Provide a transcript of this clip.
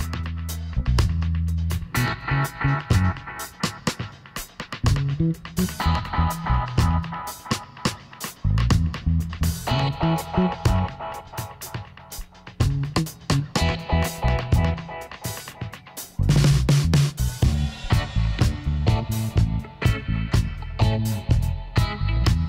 (no speech)